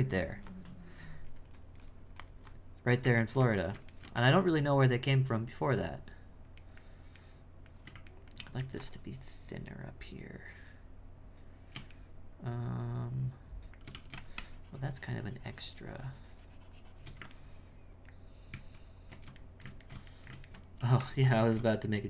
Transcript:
right there in Florida, and I don't really know where they came from before that. I'd like this to be thinner up here. Well, that's kind of an extra. Oh yeah, I was about to make a